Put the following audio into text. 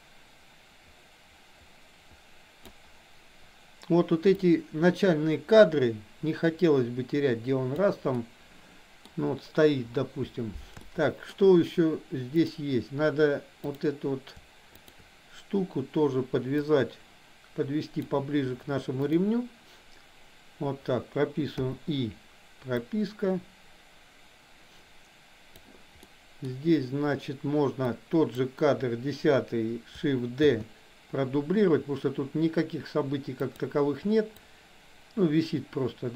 Вот эти начальные кадры не хотелось бы терять, где он раз там, ну вот стоит, допустим. Так, что еще здесь есть? Надо вот эту вот штуку тоже подвести поближе к нашему ремню. Вот так, прописываем и прописка. Здесь, значит, можно тот же кадр 10 Shift-D продублировать, потому что тут никаких событий как таковых нет. Ну, висит просто.